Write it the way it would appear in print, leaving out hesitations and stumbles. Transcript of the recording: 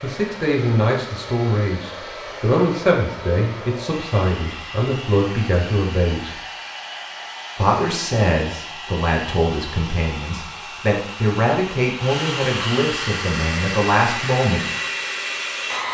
For 6 days and nights the storm raged, but on the 7th day it subsided and the flood began to abate. "Father says," the lad told his companions, "that Eradicate only had a glimpse of the men at the last moment.